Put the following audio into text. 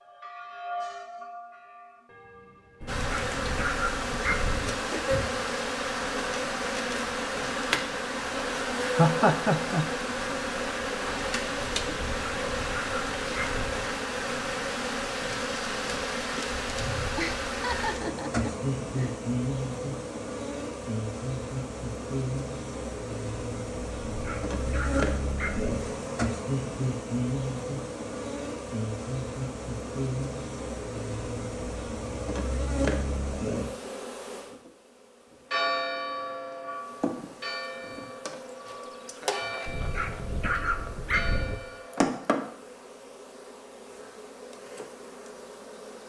(no speech)